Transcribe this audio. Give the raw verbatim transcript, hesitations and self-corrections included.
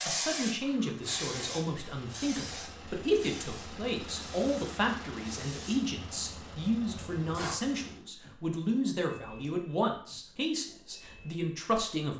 A sudden change of this sort is almost unthinkable, but if it took place, all the factories and agents used for non-essentials would lose their value at once. Cases, the entrusting of